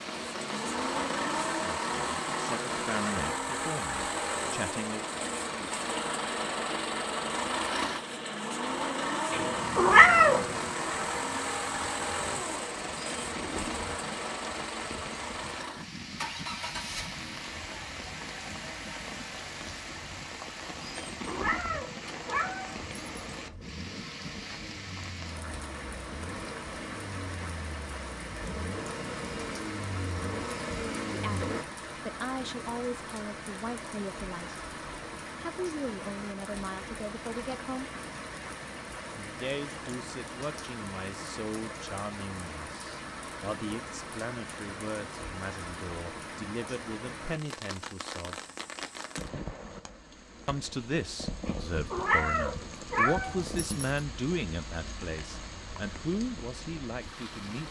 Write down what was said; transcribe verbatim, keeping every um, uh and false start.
Seventh Baronet performing, chatting with... I shall always call it the White Thing of Delight. Have we really only another mile to go before we get home? Days do sit watching my so charming niece, while the explanatory words of Madame Dor, delivered with a penitential sob. Comes to this, observed the coroner. What was this man doing at that place, and who was he likely to meet